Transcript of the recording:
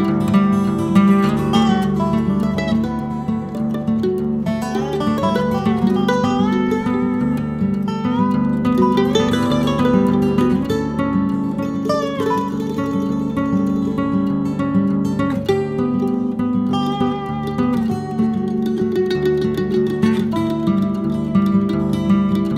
(no speech)